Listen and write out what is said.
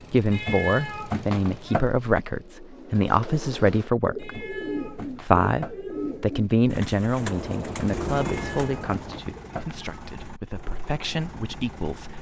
Given 4, the name a keeper of records, and the office is ready for work. 5, they convene a general meeting, and the club is fully constructed with a perfection which equals